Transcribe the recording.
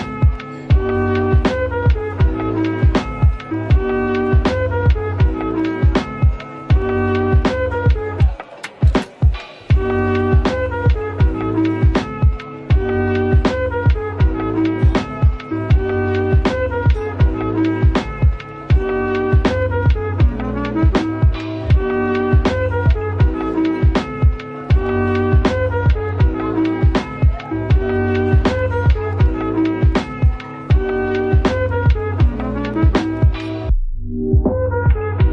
(no speech)